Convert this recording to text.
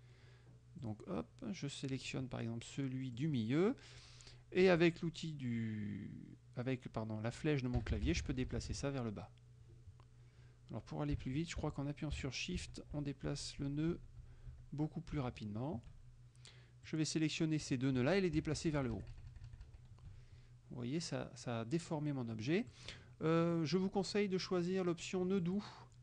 Donc hop, je sélectionne par exemple celui du milieu. Et avec l'outil la flèche de mon clavier, je peux déplacer ça vers le bas. Alors pour aller plus vite, je crois qu'en appuyant sur Shift, on déplace le nœud beaucoup plus rapidement. Je vais sélectionner ces deux nœuds-là et les déplacer vers le haut. Vous voyez, ça a déformé mon objet. Je vous conseille de choisir l'option nœud doux